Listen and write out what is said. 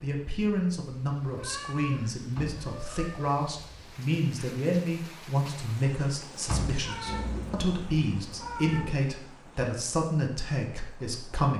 The appearance of a number of screens in the midst of thick grass means that the enemy wants to make us suspicious. Mottled beasts indicate that a sudden attack is coming.